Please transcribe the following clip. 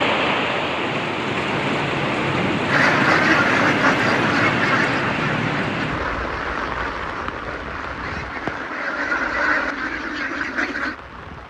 (no speech)